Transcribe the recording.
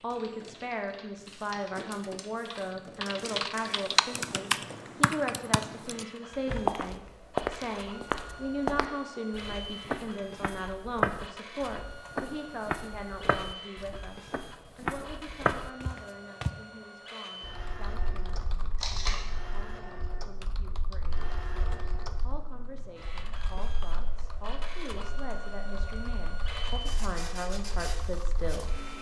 all we could spare from the supply of our humble wardrobe and our little casual expenses, he directed us to put into the savings bank, saying we knew not how soon we might be dependent on that alone for support, but he felt he had not long to be with us, and what would become of our mother and us when he was gone, all conversation, all thoughts, all clues led to that mystery man. All the time Tarling's heart stood still.